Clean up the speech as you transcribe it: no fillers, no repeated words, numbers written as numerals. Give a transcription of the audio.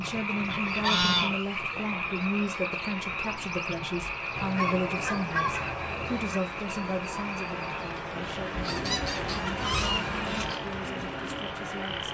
Sherburne came galloping from the left flank with news that the French had captured the flèches on the village of Sunheads. Kutuzov, guessing by the sounds of the battle, fell sharply asleep, and with his right hand on his ears as if to stretch his legs,